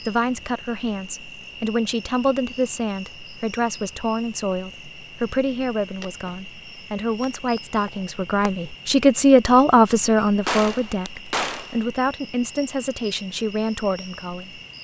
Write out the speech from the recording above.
The vines cut her hands, and when she tumbled into the sand her dress was torn and soiled, her pretty hair ribbon was gone, and her once white stockings were grimy. She could see a tall officer on the forward deck, and without an instant's hesitation she ran toward him, calling,